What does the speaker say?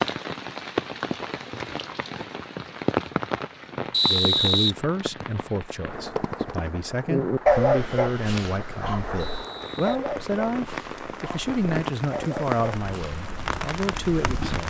Billy Curlew first and fourth choice. Spivey second, Coombe third, and White Cotton fifth. Well, said I, if the shooting match is not too far out of my way, I'll go to it with Sally.